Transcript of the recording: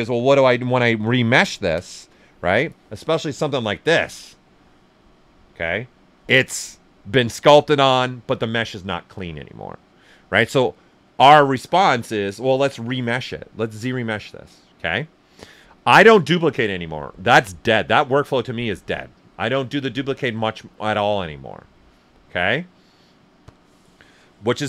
well, what do I, when I remesh this, right? Especially something like this, okay? It's been sculpted on, but the mesh is not clean anymore, right? So our response is, well, let's remesh it. Let's Z-remesh this, okay? I don't duplicate anymore. That's dead. That workflow to me is dead. I don't do the duplicate much at all anymore, okay? Which is